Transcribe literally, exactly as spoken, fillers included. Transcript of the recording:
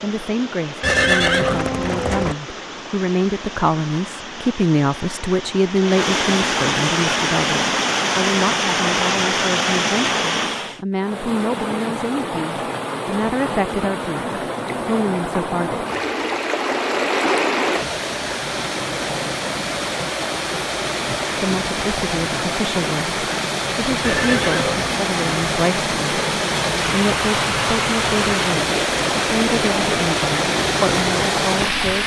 and the same grace who remained at the colonies, keeping the office to which he had been lately transferred under Mister Douglas. I will not have my daughter encourage me against a man of whom nobody knows anything. The matter affected our group, only in so far that the multiplicity of official work, it is refusal of settling his lifetime, and yet there is spoken of further work, and that there was an empire, or another call of shared